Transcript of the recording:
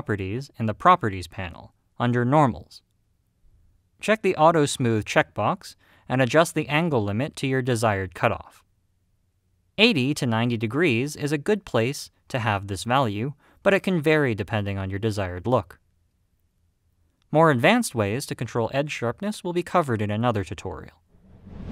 Properties in the Properties panel under Normals. Check the Auto Smooth checkbox and adjust the angle limit to your desired cutoff. 80 to 90 degrees is a good place to have this value, but it can vary depending on your desired look. More advanced ways to control edge sharpness will be covered in another tutorial.